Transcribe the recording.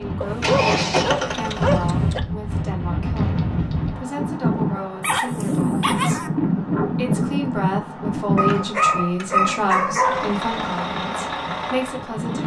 with Denmark Hill. Presents a double row of similar buildings. Its clean breath with foliage of trees and shrubs in front gardens makes it pleasant to